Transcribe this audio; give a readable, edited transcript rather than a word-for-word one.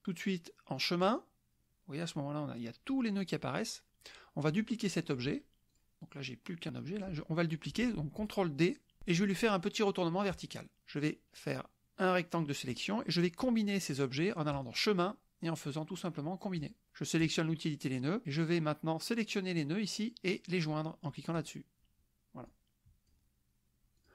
tout de suite en chemin. Vous voyez, à ce moment-là, il y a tous les nœuds qui apparaissent. On va dupliquer cet objet. Donc là, j'ai plus qu'un objet. Là, on va le dupliquer. Donc CTRL-D. Et je vais lui faire un petit retournement vertical. Je vais faire un rectangle de sélection et je vais combiner ces objets en allant dans chemin et en faisant tout simplement combiner. Je sélectionne l'outil éditer les nœuds et je vais maintenant sélectionner les nœuds ici et les joindre en cliquant là-dessus. Voilà.